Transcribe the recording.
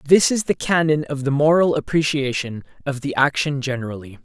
This is the canon of the moral appreciation of the action generally.